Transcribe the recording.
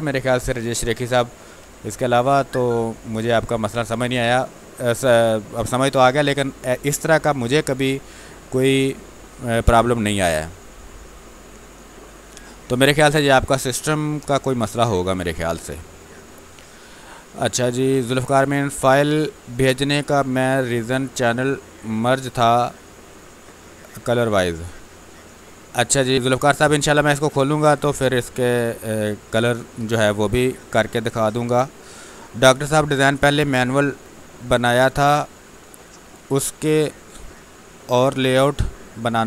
मेरे ख्याल से राजेश रेखी साहब। इसके अलावा तो मुझे आपका मसला समझ नहीं आया। अब समझ तो आ गया, लेकिन इस तरह का मुझे कभी कोई प्रॉब्लम नहीं आया है। तो मेरे ख्याल से ये आपका सिस्टम का कोई मसला होगा मेरे ख्याल से। अच्छा जी, जुल्फ़िकार मीन फ़ाइल भेजने का मैं रीज़न चैनल मर्ज था कलर वाइज। अच्छा जी जुल्फ़िकार साहब, इंशाल्लाह मैं इसको खोलूँगा तो फिर इसके कलर जो है वो भी करके दिखा दूँगा। डॉक्टर साहब, डिज़ाइन पहले मैनुअल बनाया था, उसके और लेआउट बनाना